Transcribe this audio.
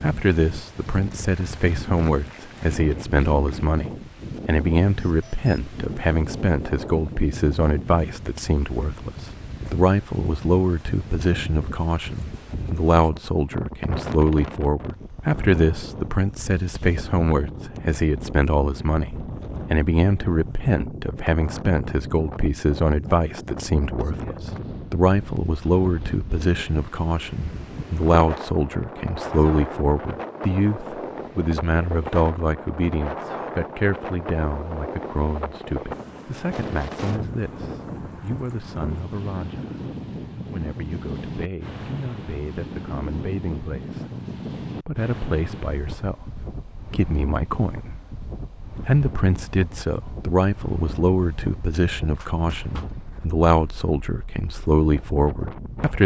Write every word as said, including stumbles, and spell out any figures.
After this the Prince set his face homewards, as he had spent all his money, and he began to repent of having spent his gold pieces on advice that seemed worthless. The rifle was lowered to a position of caution, and the loud soldier came slowly forward. After this the Prince set his face homewards, as he had spent all his money, and he began to repent of having spent his gold pieces on advice that seemed worthless. The rifle was lowered to a position of caution, and the loud soldier came slowly forward. The youth, with his manner of dog-like obedience, got carefully down like a crone stooping. The second maxim is this: you are the son of a Raja. Whenever you go to bathe, do not bathe at the common bathing place, but at a place by yourself. Give me my coin. And the Prince did so. The rifle was lowered to a position of caution, and the loud soldier came slowly forward. After